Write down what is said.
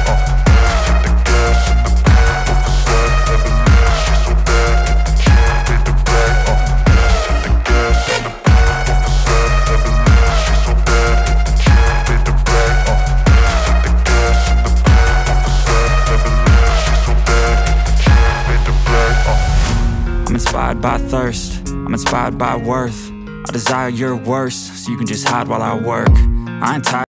I'm inspired by thirst, I'm inspired by worth. I desire your worst, so you can just hide while I work. I ain't tired.